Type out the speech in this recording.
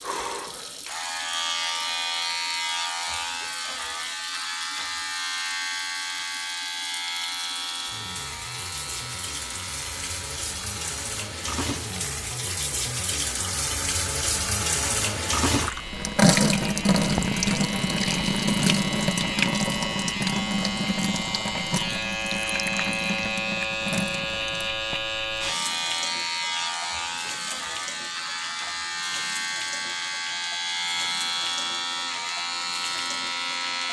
(no speech)